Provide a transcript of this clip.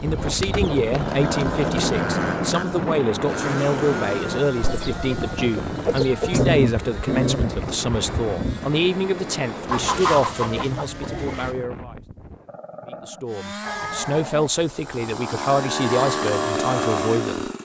In the preceding year, 1856, some of the whalers got through Melville Bay as early as the 15th of June, only a few days after the commencement of the summer's thaw. On the evening of the 10th, we stood off from the inhospitable barrier of ice to meet the storm. Snow fell so thickly that we could hardly see the icebergs in time to avoid them.